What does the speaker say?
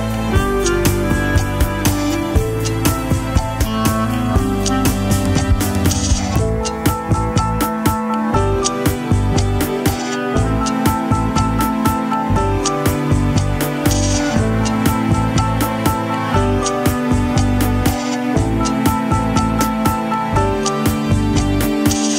(no speech)